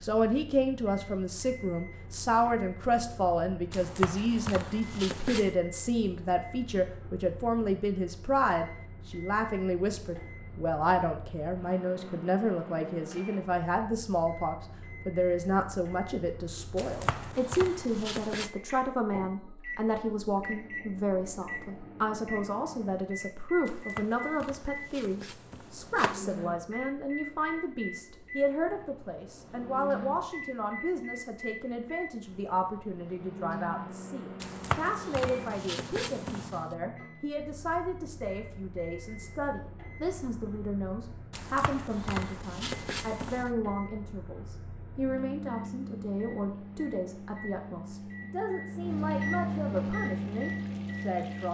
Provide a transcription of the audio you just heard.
So when he came to us from the sick room, soured and crestfallen, because disease had deeply pitted and seamed that feature which had formerly been his pride, she laughingly whispered, "Well, I don't care; my nose could never look like his, even if I had the smallpox, for there is not so much of it to spoil." It seemed to her that it was the tread of a man, and that he was walking very softly. I suppose also that it is a proof of another of his pet theories. Scratch civilized man, and you find the beast. He had heard of the place, and while at Washington on business had taken advantage of the opportunity to drive out and see it. Fascinated by the equipment he saw there, he had decided to stay a few days and study. This, as the reader knows, happened from time to time, at very long intervals. He remained absent a day or 2 days at the utmost. "Doesn't seem like much of a punishment," said Trot.